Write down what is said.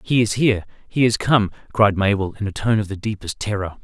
"He is here! He has come!" cried Mabel in a tone of the deepest terror.